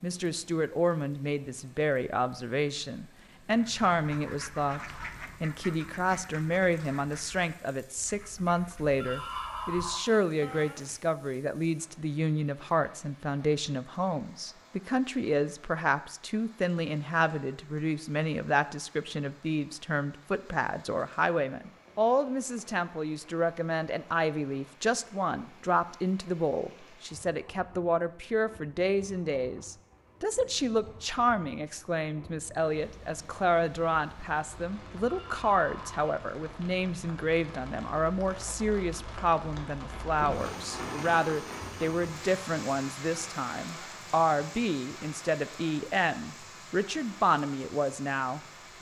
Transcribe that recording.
Mr. Stuart Ormond made this very observation, and charming it was thought, and Kitty Craster married him on the strength of it 6 months later. It is surely a great discovery that leads to the union of hearts and foundation of homes. The country is, perhaps, too thinly inhabited to produce many of that description of thieves termed footpads or highwaymen. Old Mrs. Temple used to recommend an ivy leaf, just one, dropped into the bowl. She said it kept the water pure for days and days. "Doesn't she look charming?" exclaimed Miss Elliot as Clara Durrant passed them. The little cards, however, with names engraved on them, are a more serious problem than the flowers. Rather, they were different ones this time. R.B. instead of E.M. Richard Bonamy it was now.